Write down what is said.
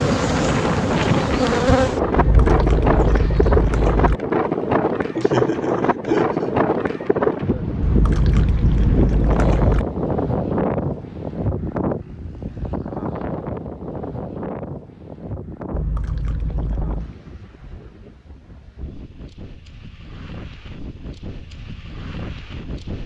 (no speech)